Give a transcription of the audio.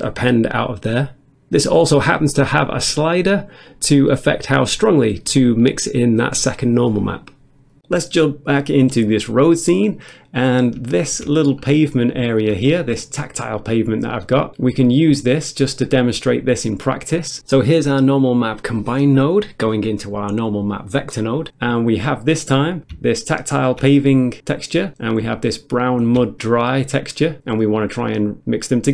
append out of there. This also happens to have a slider to affect how strongly to mix in that second normal map. Let's jump back into this road scene, and this little pavement area here, this tactile pavement that I've got, we can use this just to demonstrate this in practice. So here's our normal map combine node going into our normal map vector node, and we have this time this tactile paving texture, and we have this brown mud dry texture, and we want to try and mix them together.